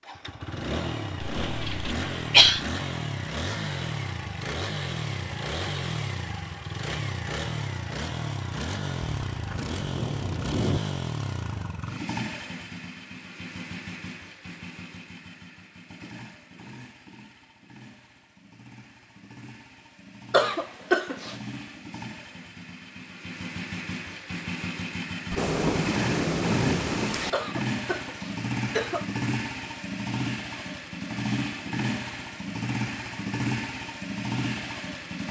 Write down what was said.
(no speech)